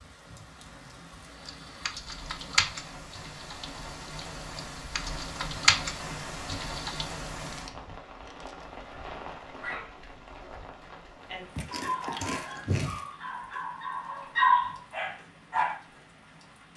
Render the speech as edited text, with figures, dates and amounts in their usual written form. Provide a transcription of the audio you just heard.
(no speech)